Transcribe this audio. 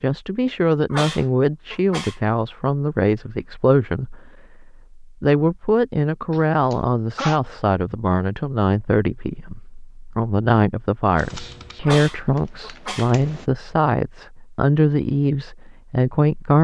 just to be sure that nothing would shield the cows from the rays of the explosion. They were put in a corral on the south side of the barn until 9:30 p.m. on the night of the fires. Hair trunks lined the sides, under the eaves, and quaint garments